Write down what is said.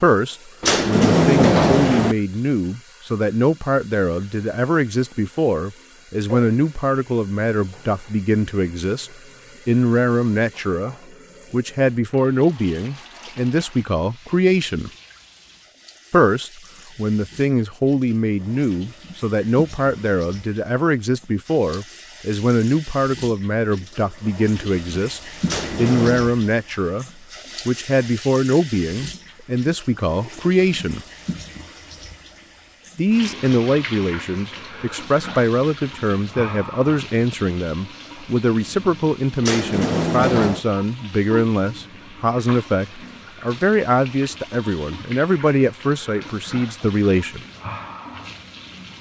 First, when the thing is wholly made new, so that no part thereof did ever exist before, as when a new particle of matter doth begin to exist, in rerum natura, which had before no being, and this we call creation. First, when the thing is wholly made new, so that no part thereof did ever exist before, as when a new particle of matter doth begin to exist, in rerum natura, which had before no being, and this we call creation. These and the like relations, expressed by relative terms that have others answering them, with a reciprocal intimation of father and son, bigger and less, cause and effect, are very obvious to everyone, and everybody at first sight perceives the relation.